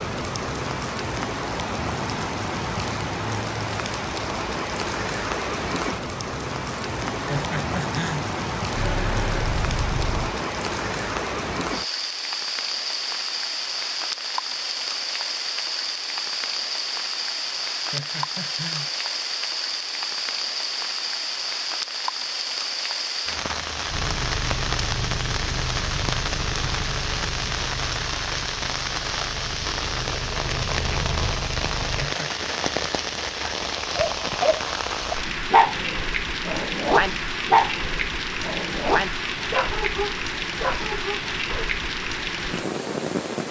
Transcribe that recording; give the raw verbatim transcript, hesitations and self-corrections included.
(no speech)